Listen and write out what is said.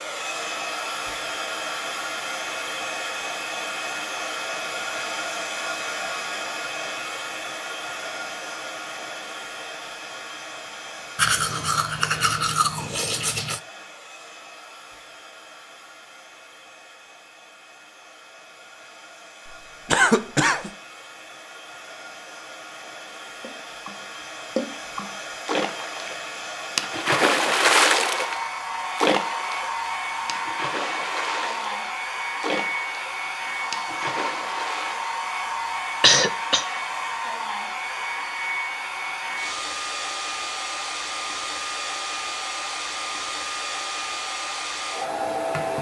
(no speech)